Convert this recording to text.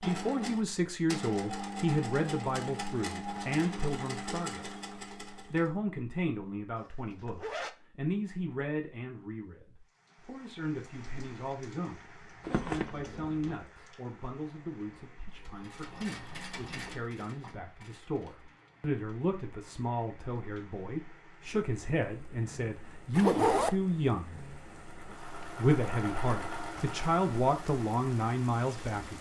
Before he was 6 years old, he had read the Bible through and Pilgrim's Progress. Their home contained only about 20 books, and these he read and reread. Horace earned a few pennies all his own, sometimes by selling nuts or bundles of the roots of peach pine for tea, which he carried on his back to the store. The editor looked at the small, tow-haired boy, shook his head, and said, "You are too young." With a heavy heart, the child walked the long 9 miles back